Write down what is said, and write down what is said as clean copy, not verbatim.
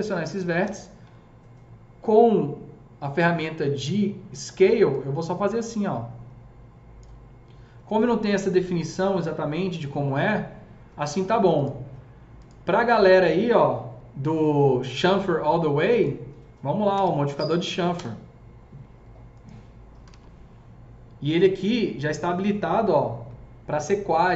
selecionar esses vértices. Com a ferramenta de Scale, eu vou só fazer assim, ó. Como eu não tenho essa definição exatamente de como é, assim tá bom. Pra galera aí, ó, do Chamfer All the Way, vamos lá, o modificador de Chamfer. E ele aqui já está habilitado, ó, para ser quad.